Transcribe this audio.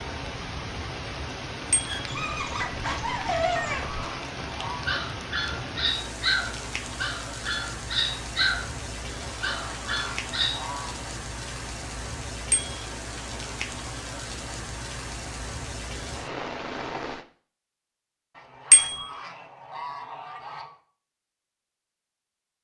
(no speech)